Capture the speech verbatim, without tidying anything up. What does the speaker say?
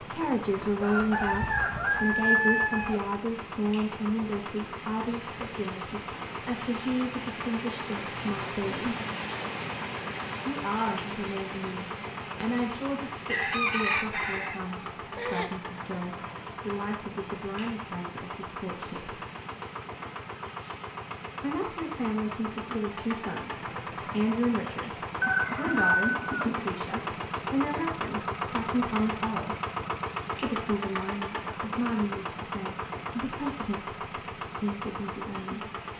Carriages were rolling about, and gay groups on piazzas, lawns, and window seats idly speculated as to who the distinguished guest might go into. "We are," he made me, "and I'm sure this trip will be a festival fun," cried Missus Joy, delighted with the blind character of his courtship. My master's family consisted of two sons, Andrew and Richard, one daughter, Lucretia, and their husband, Captain Thomas Oliver. "Citizen of the line, as Mommy used to say, and be confident," answered Missus Lemon.